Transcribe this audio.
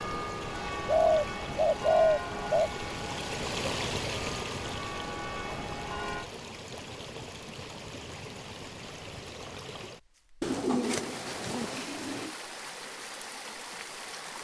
(no speech)